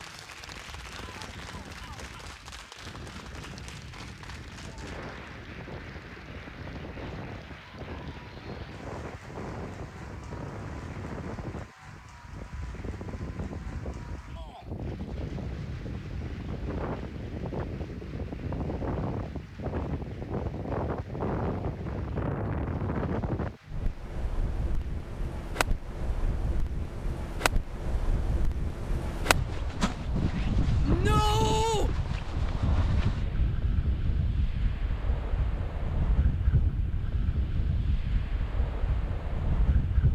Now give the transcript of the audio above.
(no speech)